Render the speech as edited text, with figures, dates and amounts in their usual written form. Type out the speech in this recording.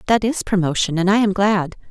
That is promotion, and I am glad.